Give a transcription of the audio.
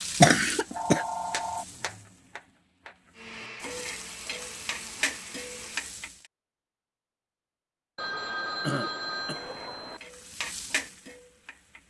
(no speech)